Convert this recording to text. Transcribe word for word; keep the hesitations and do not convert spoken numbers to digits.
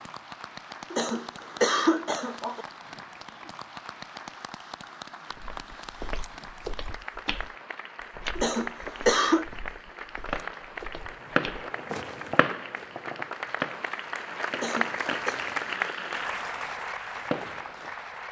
(no speech)